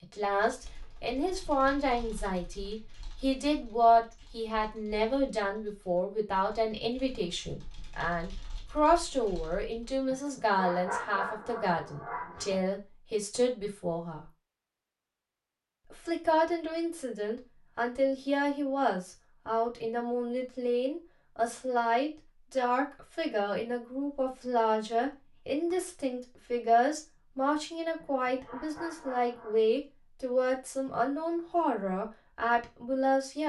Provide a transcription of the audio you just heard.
At last, in his fond anxiety, he did what he had never done before without an invitation and crossed over into Mrs. Garland's half of the garden till he stood before her. Flickered into incident until here he was, out in the moonlit lane, a slight, dark figure in a group of larger, indistinct figures marching in a quite businesslike way towards some unknown horror at Buller's yard.